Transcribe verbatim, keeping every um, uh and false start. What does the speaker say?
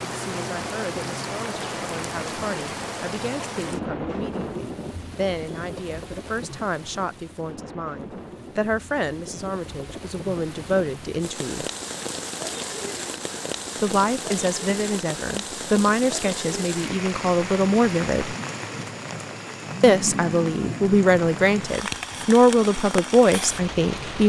As soon as I heard that Miss Armitage was going to have a party, I began to think of coming immediately. Then an idea for the first time shot through Florence's mind, that her friend, Missus Armitage, was a woman devoted to intrigue. The life is as vivid as ever. The minor sketches may be even called a little more vivid. This, I believe, will be readily granted, nor will the public voice, I think, be